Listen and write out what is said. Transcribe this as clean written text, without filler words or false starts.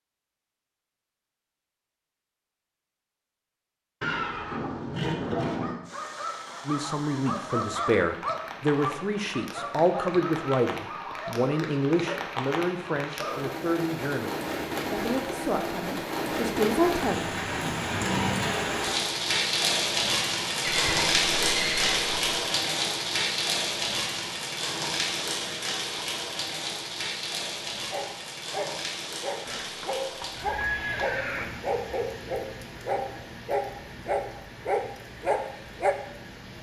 With some relief from despair, there were 3 sheets, all covered with writing. One in English, another in French, and a third in German.